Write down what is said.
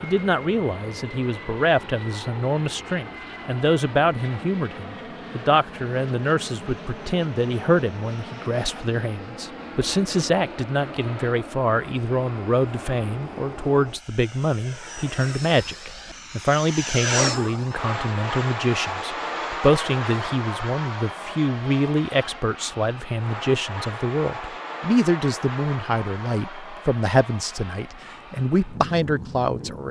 He did not realize that he was bereft of his enormous strength, and those about him humored him. The doctor and the nurses would pretend that he hurt him when he grasped their hands. But since his act did not get him very far, either on the road to fame or towards the big money, he turned to magic, and finally became one of the leading continental magicians, boasting that he was one of the few really expert sleight-of-hand magicians of the world. Neither does the moon hide her light from the heavens tonight, and we behind her clouds are